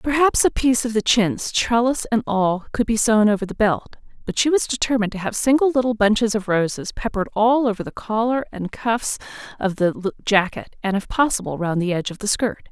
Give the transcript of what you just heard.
Perhaps a piece of the chintz, trellis and all, could be sewn over the belt, but she was determined to have single little bunches of roses peppered all over the collar and cuffs of the jacket, and if possible round the edge of the skirt.